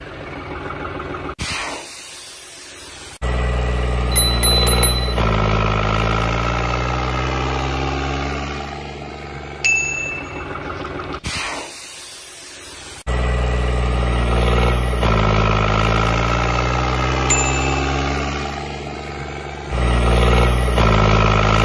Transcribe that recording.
(no speech)